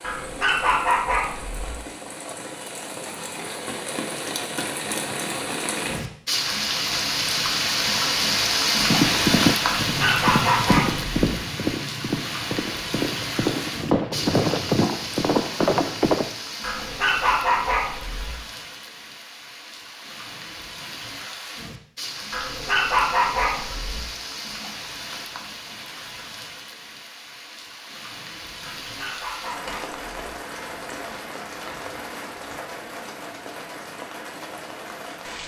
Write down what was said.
(no speech)